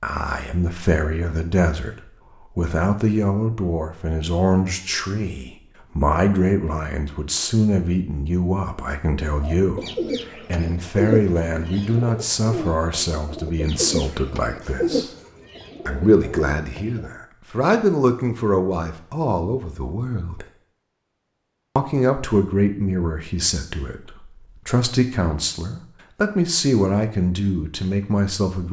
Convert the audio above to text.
I am the fairy of the desert. Without the yellow dwarf and his orange tree, my great lions would soon have eaten you up, I can tell you. And in fairyland, we do not suffer ourselves to be insulted like this. I'm really glad to hear that, for I've been looking for a wife all over the world. Walking up to a great mirror, he said to it, "Trusty counselor, let me see what I can do to make myself a